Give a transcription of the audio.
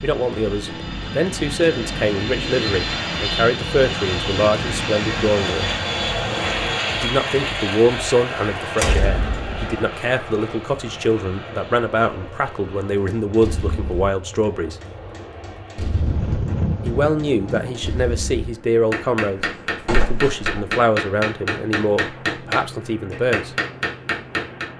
We don't want the others. Then 2 servants came with rich livery and carried the fir tree into a large and splendid drawing room. He did not think of the warm sun and of the fresh air. He did not care for the little cottage children that ran about and prattled when they were in the woods looking for wild strawberries. He well knew that he should never see his dear old comrades, the little bushes and the flowers around him anymore, perhaps not even the birds.